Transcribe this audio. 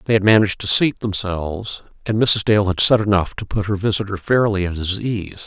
They had managed to seat themselves, and Mrs. Dale had said enough to put her visitor fairly at his ease.